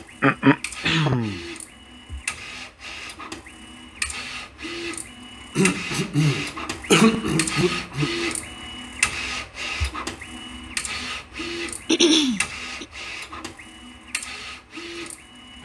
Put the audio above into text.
(no speech)